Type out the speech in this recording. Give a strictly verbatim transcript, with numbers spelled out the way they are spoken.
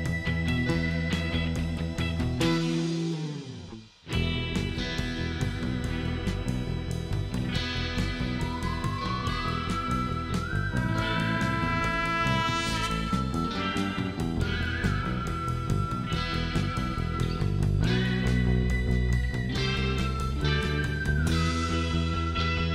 (no speech)